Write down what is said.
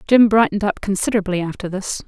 Jim brightened up considerably after this.